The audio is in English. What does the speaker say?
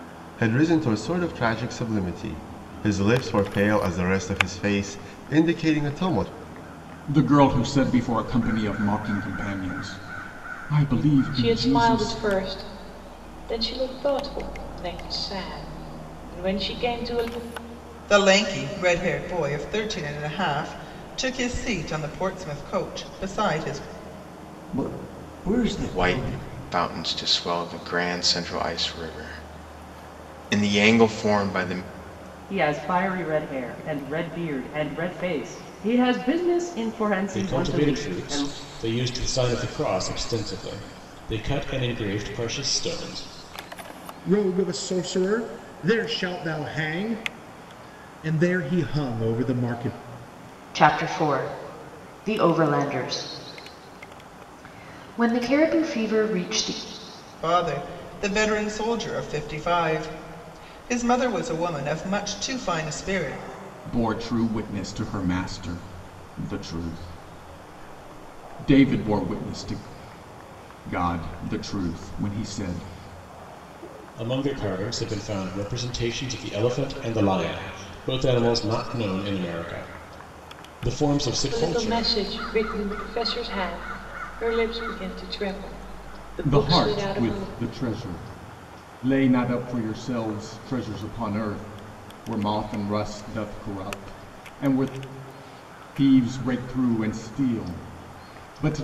had risen to a sort of tragic sublimity. His lips were pale as the rest of his face, indicating a tumult. The girl who said before a company of mocking companions, "I believe in Jesus." She had smiled at first, then she looked thoughtful, then sad, and when she came to The lanky, red-haired boy of 13 and a half took his seat on the Portsmouth coach beside his... Where's the... White fountains to swell the grand central ice river. In the angle formed by the... He has fiery red hair, and red beard, and red face. He has business in Florence. They cultivated fruits. They used the sign of the cross extensively. They cut and engraved precious stones. Rogue of a sorcerer, there shalt thou hang. And there he hung over the market. Chapter 4. The Overlanders. When the caribou fever reached the... Father, the veteran soldier of 55. His mother was a woman of much too fine a spirit. Bore true witness to her master, the truth. David bore witness to God, the truth, when he said... Among their carvings have been found representations of the elephant and the lion, both animals not known in America. The forms of sepulture... The little message written in the professor's hand. Her lips began to tremble. The heart with the treasure. Lay not up for yourselves treasures upon earth, where moth and rust doth corrupt, and where thieves break through and steal.